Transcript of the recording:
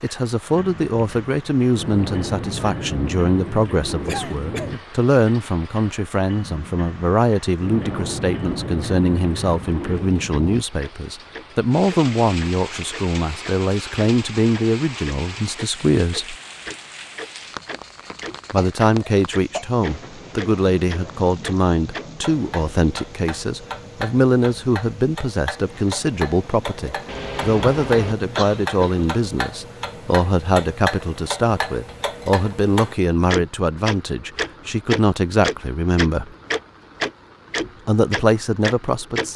It has afforded the author great amusement and satisfaction during the progress of this work to learn from country friends and from a variety of ludicrous statements concerning himself in provincial newspapers that more than one Yorkshire schoolmaster lays claim to being the original Mr. Squeers. By the time Kate reached home, the good lady had called to mind 2 authentic cases of milliners who had been possessed of considerable property, though whether they had acquired it all in business, or had had a capital to start with, or had been lucky and married to advantage, she could not exactly remember, and that the place had never prospered